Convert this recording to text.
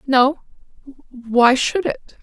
No. Why should it?